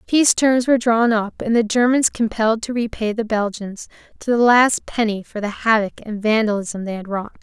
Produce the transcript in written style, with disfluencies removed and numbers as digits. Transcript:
Peace terms were drawn up, and the Germans compelled to repay the Belgians to the last penny for the havoc and vandalism they had wrought.